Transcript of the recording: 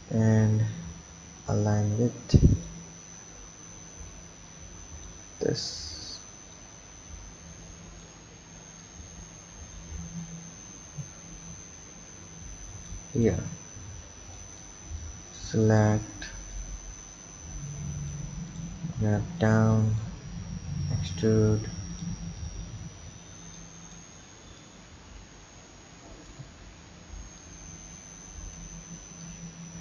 and align with this. Here select, grab down, extrude,